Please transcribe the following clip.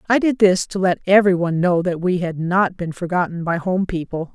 I did this to let everyone know that we had not been forgotten by home people.